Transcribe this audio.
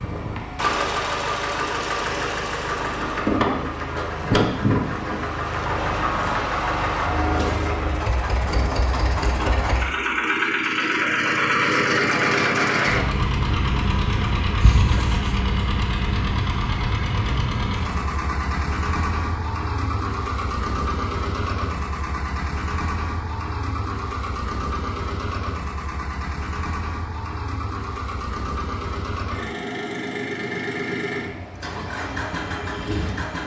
(no speech)